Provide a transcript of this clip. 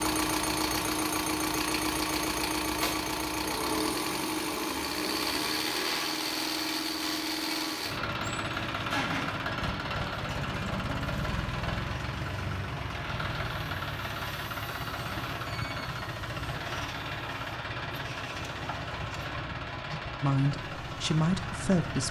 Mind, she might have felt this